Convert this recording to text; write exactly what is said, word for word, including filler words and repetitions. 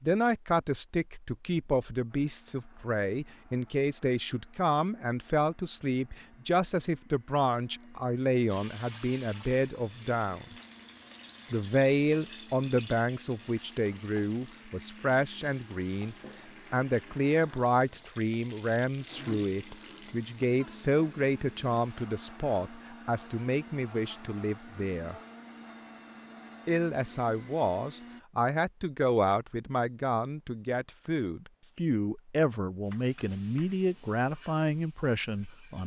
Then I cut a stick to keep off the beasts of prey, in case they should come, and fell to sleep just as if the branch I lay on had been a bed of down. The vale, on the banks of which they grew, was fresh and green, and a clear bright stream ran through it, which gave so great a charm to the spot as to make me wish to live there. Ill as I was, I had to go out with my gun to get food. Few ever will make an immediate gratifying impression on